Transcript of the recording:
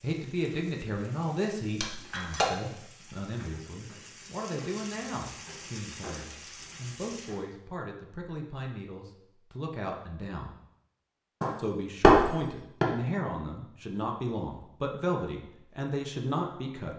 Hate to be a dignitary in all this heat, said, unenviously. What are they doing now? She inquired, and both boys parted the prickly pine needles to look out and down. So be sharp-pointed, and the hair on them should not be long, but velvety, and they should not be cut